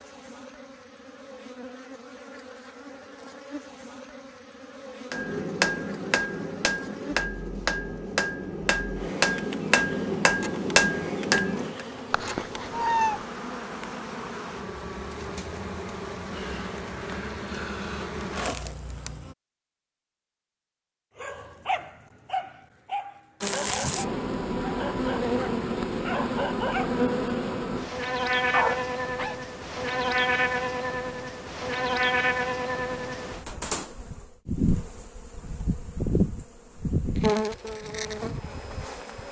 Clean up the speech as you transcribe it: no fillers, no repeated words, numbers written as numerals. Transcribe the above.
(no speech)